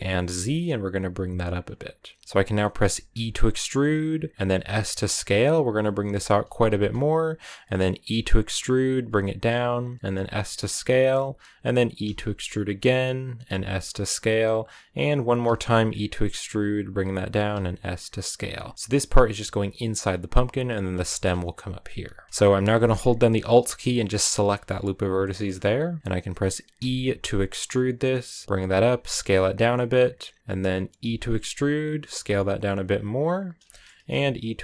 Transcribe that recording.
and Z, and we're going to bring that up a bit. So I can now press E to extrude, and then S to scale. We're going to bring this out quite a bit more, and then E to extrude, bring it down, and then S to scale, and then E to extrude again, and S to scale, and one more time E to extrude, bring that down, and S to scale. So this part is just going inside the pumpkin, and then the stem will come up here. So I'm now going to hold down the Alt key and just select that loop of vertices there, and I can press E to extrude this, bring that up, scale it down a bit, and then E to extrude, scale that down a bit more, and E to